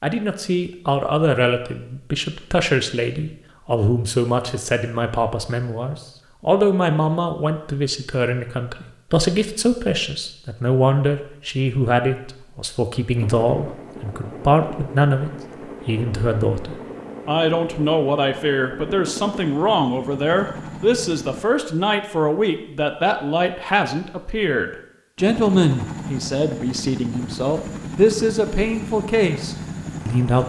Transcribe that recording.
I did not see our other relative, Bishop Tusher's lady, of whom so much is said in my papa's memoirs, although my mamma went to visit her in the country. It was a gift so precious that no wonder she who had it was for keeping it all and could part with none of it, even to her daughter. I don't know what I fear, but there's something wrong over there. This is the first night for a week that light hasn't appeared. Gentlemen, he said, reseating himself, this is a painful case. He leaned out